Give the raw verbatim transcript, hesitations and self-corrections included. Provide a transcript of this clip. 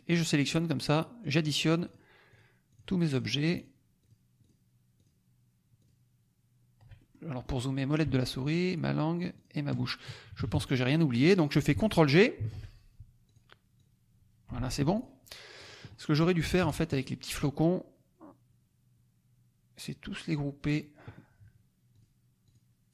Et je sélectionne comme ça, j'additionne tous mes objets. Alors pour zoomer, molette de la souris, ma langue et ma bouche. Je pense que j'ai rien oublié, donc je fais contrôle G. Voilà, c'est bon. Ce que j'aurais dû faire en fait avec les petits flocons, c'est tous les grouper